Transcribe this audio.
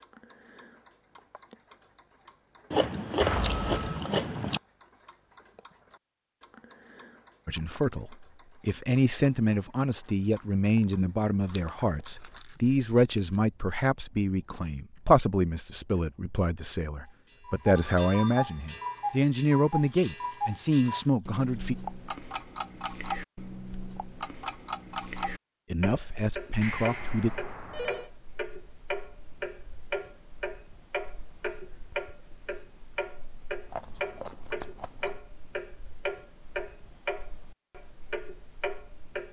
Fertile. If any sentiment of honesty yet remains in the bottom of their hearts, these wretches might perhaps be reclaimed. "Possibly, Mr. Spilett," replied the sailor, "but that is how I imagine him." The engineer opened the gate, and seeing the smoke 100 feet... "Enough?" asked Pencroft, who did...